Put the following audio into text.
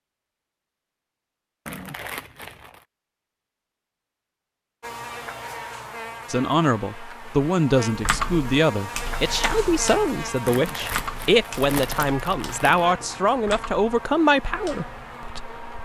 And honorable. The one doesn't exclude the other. It shall be so, said the witch, if when the time comes thou art strong enough to overcome my power.